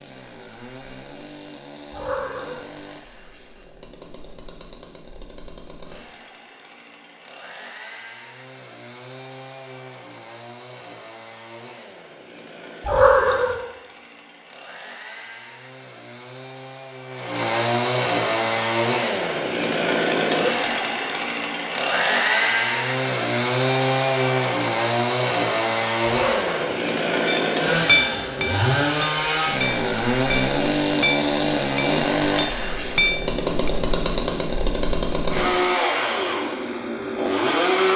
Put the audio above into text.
(no speech)